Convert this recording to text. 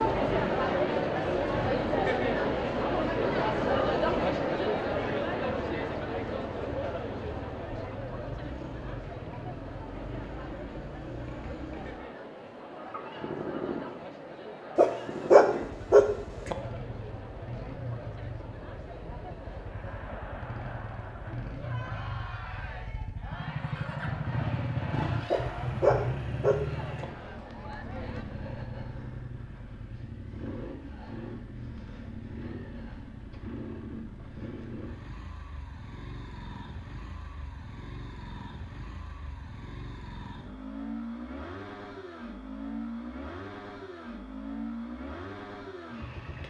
(no speech)